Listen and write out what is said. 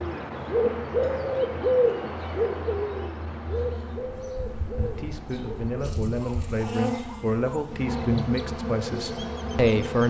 A teaspoon of vanilla or lemon flavoring, or a level teaspoon of mixed spices. Hey, for